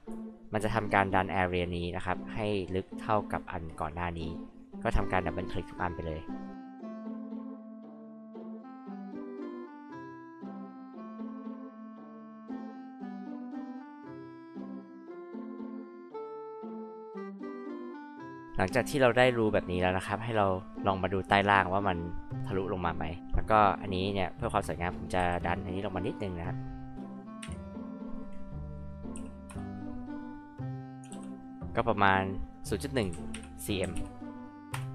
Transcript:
มันจะทำการดัน area นี้นะครับให้ลึกเท่ากับอันก่อนหน้านี้ก็ทำการดับเบิลคลิกทุกอันไปเลยหลังจากที่เราได้รูแบบนี้แล้วนะครับให้เราลองมาดูใต้ล่างว่ามันทะลุลงมาไหมแล้วก็อันนี้เนี่ยเพื่อความสวยงามผมจะดันอันนี้ลงมานิดนึงนะครับก็ประมาณ 0.1 cm